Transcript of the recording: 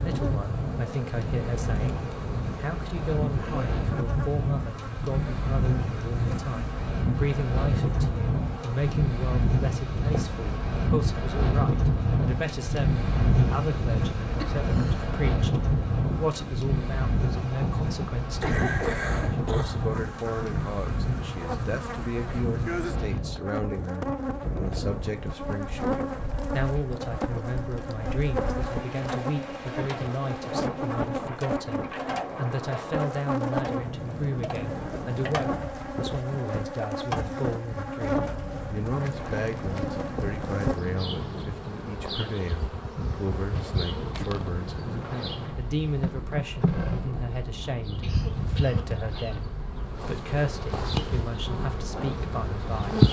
Little one, I think I hear her saying, how could you go on crying for your poor mother when God was mothering you all the time, and breathing life into you, and making the world a better place for you? Of course it was all right, and a better sermon than any other clergyman that ever could have preached, but what it was all about was of no consequence to me. She just voted corn and hogs, and she is deaf to the appeals of the state surrounding her on the subject of spring shooting. Now all that I can remember of my dream is that I began to weep for very delight of something I had forgotten, and that I fell down the ladder into the room again, and awoke, as one always does with a fall in a dream. The enormous bagholes of 35 rail and 50 each per diem, plover, snipe, and shorebirds, was apparent. The demon of oppression had hidden her head ashamed, and fled to her den, but cursed it, of whom I shall have to speak by and by.